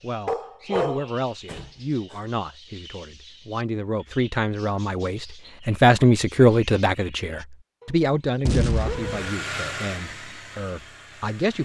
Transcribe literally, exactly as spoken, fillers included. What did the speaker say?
Well, see whoever else is, you are not, he retorted, winding the rope three times around my waist and fastening me securely to the back of the chair. To be outdone in generosity by you, sir, and, er, I guess you